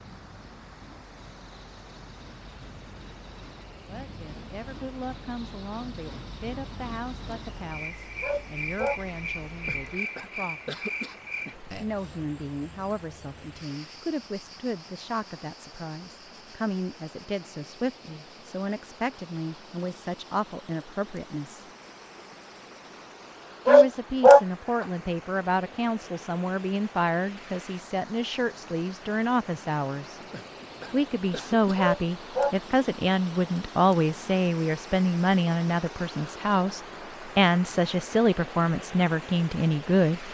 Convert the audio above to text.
But if ever good luck comes along, they will fit up the house like a palace, and your grandchildren will reap the profit." No human being, however self-contained, could have withstood the shock of that surprise, coming as it did so swiftly, so unexpectedly, and with such awful inappropriateness. There was a piece in a Portland paper about a consul somewhere being fired because he sat in his shirt sleeves during office hours. We could be so happy if Cousin Ann wouldn't always say we are spending money on another person's house, and such a silly performance never came to any good.